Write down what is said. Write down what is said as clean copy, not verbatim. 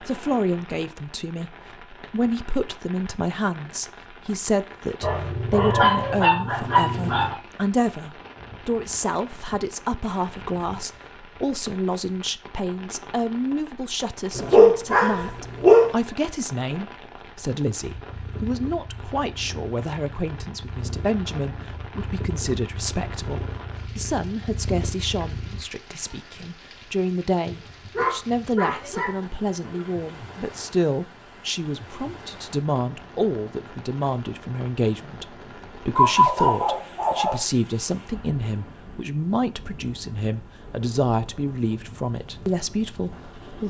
Sir Florian gave them to me. When he put them into my hands, he said that they were to be my own for ever and ever. The door itself had its upper half of glass, also in lozenge panes, a movable shutter secured it at night. "I forget his name," said Lizzie, who was not quite sure whether her acquaintance with Mr. Benjamin would be considered respectable. The sun had scarcely shone, strictly speaking, during the day, which nevertheless had been unpleasantly warm. But still she was prompted to demand all that could be demanded from her engagement, because she thought that she perceived something in him which might produce in him a desire to be relieved from it. Less beautiful,